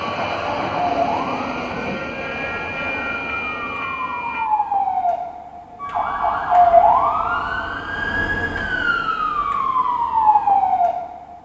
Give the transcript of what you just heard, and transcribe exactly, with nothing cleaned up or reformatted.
(no speech)